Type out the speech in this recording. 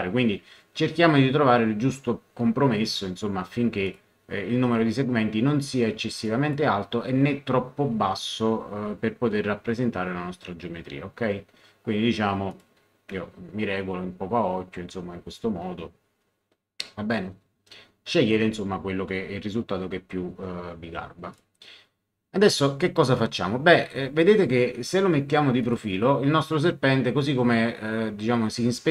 Quindi cerchiamo di trovare il giusto compromesso, insomma, affinché il numero di segmenti non sia eccessivamente alto e né troppo basso per poter rappresentare la nostra geometria, ok? Quindi diciamo, io mi regolo un po' a occhio, insomma, in questo modo, va bene? Scegliete, insomma, quello che è il risultato che più vi garba. Adesso che cosa facciamo? Beh, vedete che se lo mettiamo di profilo, il nostro serpente, così come diciamo si inspecchiamo